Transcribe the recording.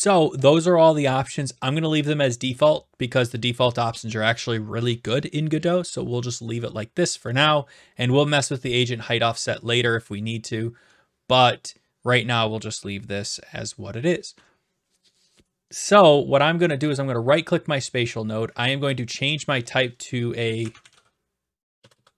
So those are all the options. I'm going to leave them as default because the default options are actually really good in Godot. So we'll just leave it like this for now, and we'll mess with the agent height offset later if we need to. But right now we'll just leave this as what it is. So what I'm going to do is I'm going to right click my spatial node. I am going to change my type to a